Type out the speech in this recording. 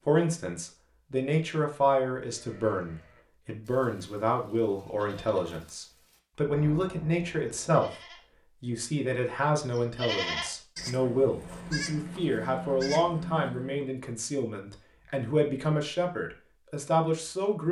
For instance, the nature of fire is to burn. It burns without will or intelligence. But when you look at nature itself, you see that it has no intelligence, no will, who through fear had for a long time remained in concealment, and who had become a shepherd, established so great